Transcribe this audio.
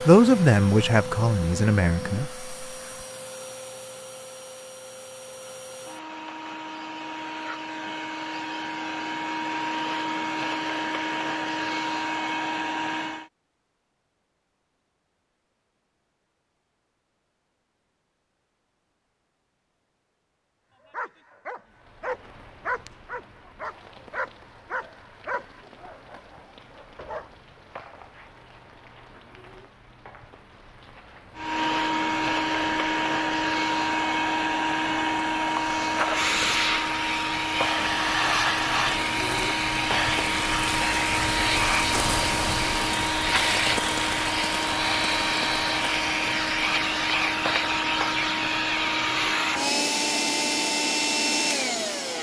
those of them which have colonies in America,